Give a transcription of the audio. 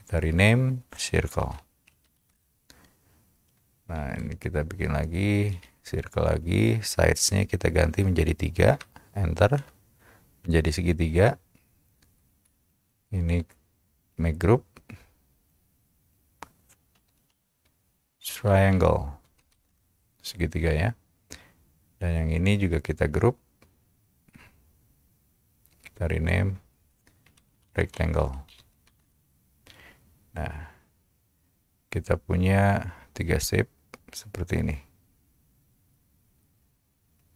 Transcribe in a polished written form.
Kita rename circle. Nah, ini kita bikin lagi circle lagi, size-nya kita ganti menjadi 3, enter, menjadi segitiga. Ini make group, triangle, segitiga ya. Dan yang ini juga kita group, kita rename rectangle. Nah, kita punya 3 shape seperti ini.